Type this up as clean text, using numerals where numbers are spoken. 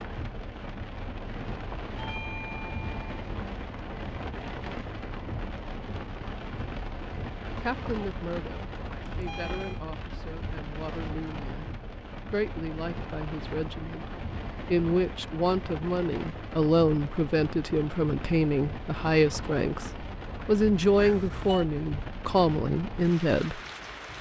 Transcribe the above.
Captain McMurdo, a veteran officer and Waterloonian, greatly liked by his regiment, in which want of money alone prevented him from attaining the highest ranks, was enjoying the forenoon calmly in bed.